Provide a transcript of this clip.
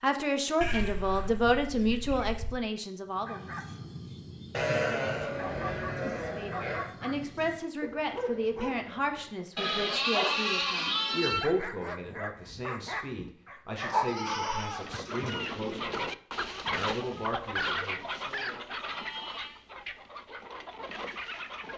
After a short interval devoted to mutual explanations of all this, he to his favor, and expressed his regret for the apparent harshness with which he had treated him. We are both going at about the same speed. I should say we shall pass extremely close to it. There are little barkies ahead.